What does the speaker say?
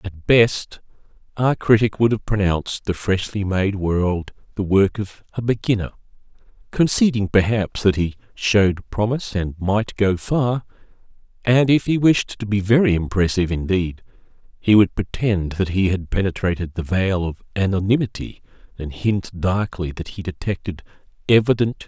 At best, our critic would have pronounced the freshly made world the work of a beginner, conceding perhaps that he showed promise and might go far, and if he wished to be very impressive indeed, he would pretend that he had penetrated the veil of anonymity and hint darkly that he detected evident